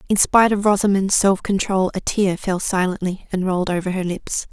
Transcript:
In spite of Rosamond's self-control, a tear fell silently and rolled over her lips.